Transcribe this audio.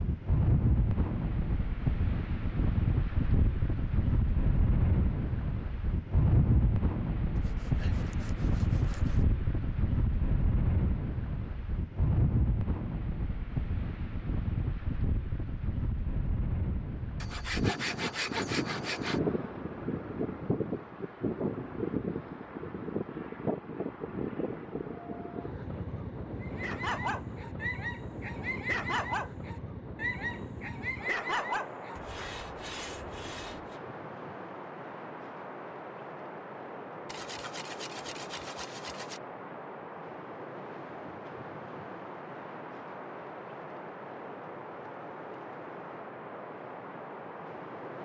(no speech)